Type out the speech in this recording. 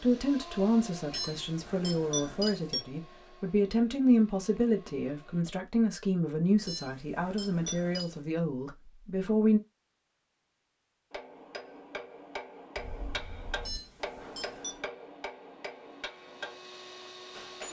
To attempt to answer such questions fully or authoritatively would be attempting the impossibility of constructing a scheme of a new society out of the materials of the old, before we